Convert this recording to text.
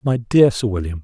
My dear Sir William,